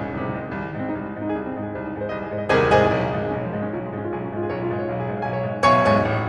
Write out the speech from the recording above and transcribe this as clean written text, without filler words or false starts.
(no speech)